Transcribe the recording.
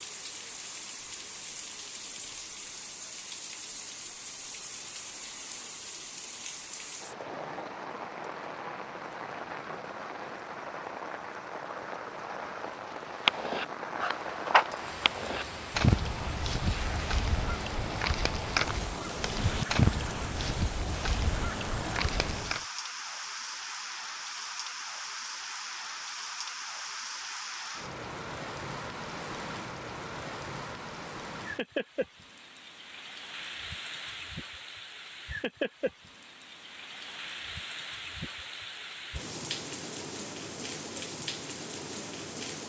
(no speech)